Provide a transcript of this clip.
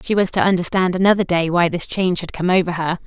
She was to understand another day why this change had come over her.